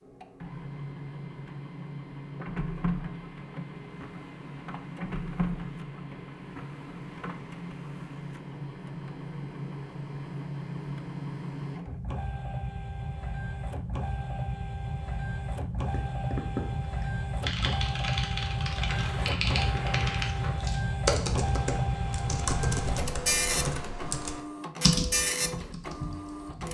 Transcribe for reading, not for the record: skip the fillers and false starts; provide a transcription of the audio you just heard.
(no speech)